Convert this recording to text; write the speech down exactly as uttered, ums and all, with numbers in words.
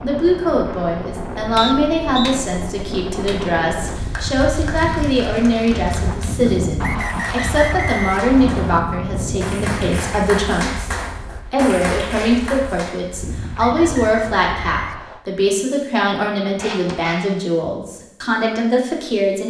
The Blue Coat Boys, and long may they have the sense to keep to the dress, show us exactly the ordinary dress of the citizen, except that the modern knickerbocker has taken the place of the trunks. Edward, according to the portraits, always wore a flat cap, the base of the crown ornamented with bands of jewels. Conduct of the fakirs